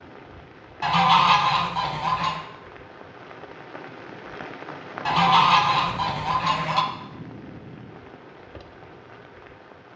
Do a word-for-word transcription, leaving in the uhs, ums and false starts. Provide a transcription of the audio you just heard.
(no speech)